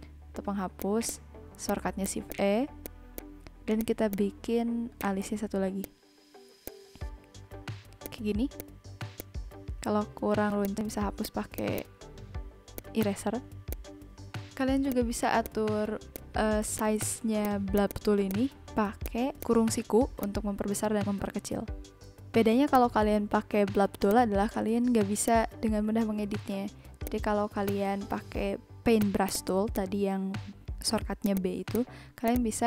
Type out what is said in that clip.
atau penghapus, shortcutnya Shift E, dan kita bikin alisnya satu lagi kayak gini. Kalau kurang runtut bisa hapus pakai eraser. Kalian juga bisa atur size-nya blab tool ini pakai kurung siku untuk memperbesar dan memperkecil. Bedanya kalau kalian pakai blab tool adalah kalian nggak bisa dengan mudah mengeditnya. Jadi kalau kalian pakai paintbrush tool tadi yang shortcutnya B itu, kalian bisa